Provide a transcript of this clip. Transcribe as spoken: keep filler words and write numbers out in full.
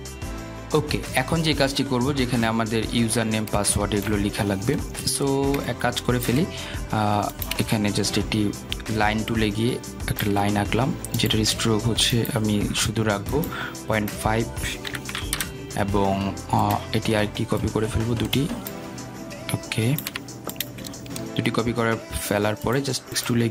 ওকে, এখন যে কাজটি করব, যেখানে আমাদের ইউজার নেম পাসওয়ার্ড এগুলো লেখা লাগবে। সো এক কাজ করে ফেলি, এখানে জাস্ট একটি লাইন টুলে গিয়ে একটা লাইন আঁকলাম, যেটার স্ট্রোক হচ্ছে আমি শুধু রাখবো পয়েন্ট ফাইভ, এবং এটি আরেকটি কপি করে ফেলবো দুটি। ওকে, দুটি কপি করার ফেলার পরে জাস্ট টুলে